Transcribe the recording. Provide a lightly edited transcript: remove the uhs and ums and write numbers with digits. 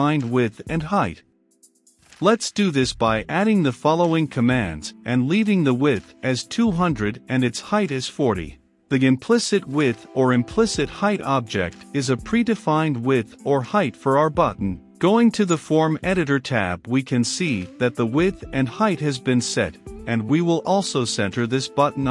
find width and height. Let's do this by adding the following commands and leaving the width as 200 and its height as 40. The implicit width or implicit height object is a predefined width or height for our button. Going to the Form Editor tab, we can see that the width and height has been set, and we will also center this button